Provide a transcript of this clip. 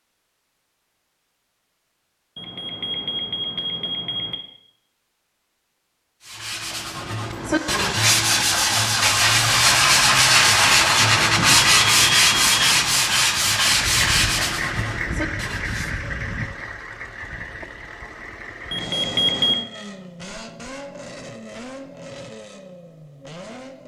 (no speech)